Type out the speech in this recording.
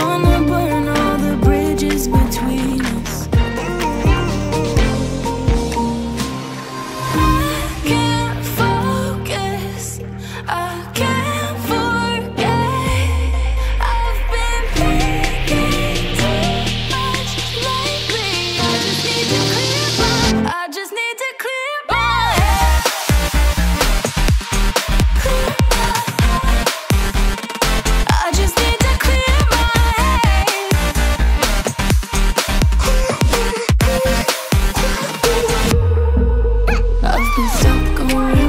Wanna burn all the bridges between us. I can't focus, I can't forget. I've been thinking too much lately. I just need to clear my head. I've been stuck on